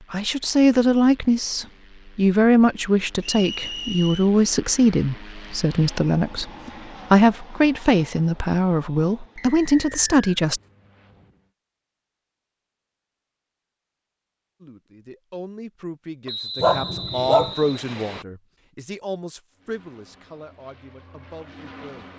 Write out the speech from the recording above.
I should say that a likeness you very much wish to take you would always succeed in, said Mr. Lennox. I have great faith in the power of will. I went into the study just. Absolutely, the only proof he gives is the caps are frozen water. Is the almost frivolous color argument above reproach.